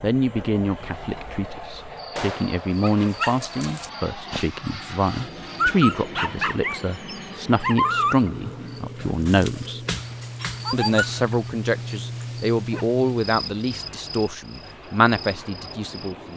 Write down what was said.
Then you begin your Catholic treatise, taking every morning fasting, first shaking vine, 3 drops of this elixir, snuffing it strongly up your nose. In their several conjectures, they will be all without the least distortion, manifestly deducible from